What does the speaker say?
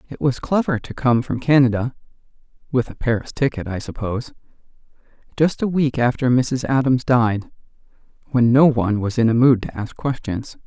It was clever to come from Canada, with a Paris ticket, I suppose, just a week after Mrs. Adams died, when no one was in a mood to ask questions.